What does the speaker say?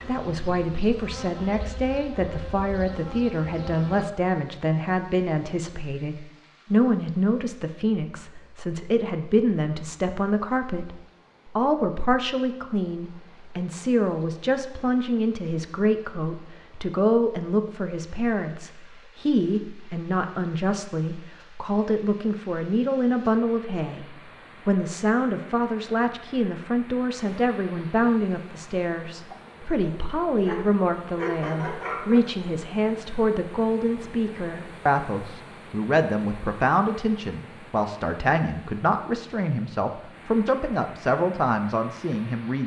That was why the paper said next day that the fire at the theater had done less damage than had been anticipated. No one had noticed the phoenix, since it had bidden them to step on the carpet. All were partially clean, and Cyril was just plunging into his greatcoat to go and look for his parents. He, and not unjustly, called it looking for a needle in a bundle of hay, when the sound of Father's latchkey in the front door sent everyone bounding up the stairs. "Pretty Polly," remarked the Lamb, reaching his hands toward the golden speaker. Athos, who read them with profound attention, whilst D'Artagnan could not restrain himself from jumping up several times on seeing him read